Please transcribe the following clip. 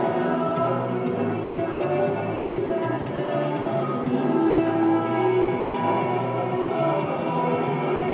(no speech)